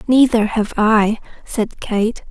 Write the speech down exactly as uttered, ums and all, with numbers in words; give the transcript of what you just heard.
"Neither have I," said Kate.